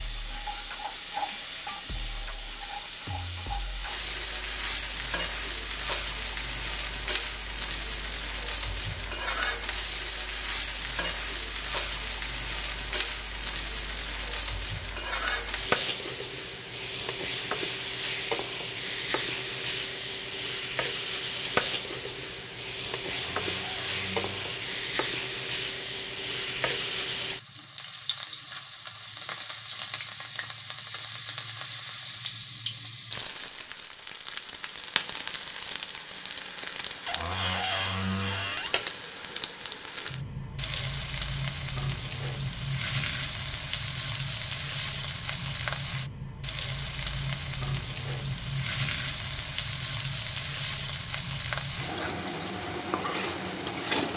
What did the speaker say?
(no speech)